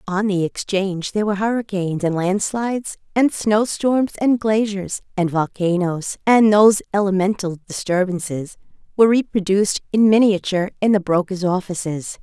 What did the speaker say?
On the exchange, there were hurricanes and landslides and snowstorms and glaciers and volcanoes, and those elemental disturbances were reproduced in miniature in the brokers' offices.